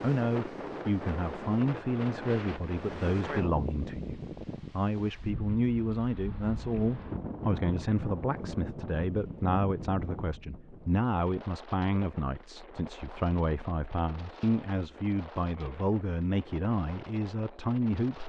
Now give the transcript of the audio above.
Oh no, you can have fine feelings for everybody but those belonging to you. I wish people knew you as I do, that's all. I was going to send for the blacksmith today, but now it's out of the question. Now it must bang of nights, since you've thrown away £5. As viewed by the vulgar naked eye is a tiny hoop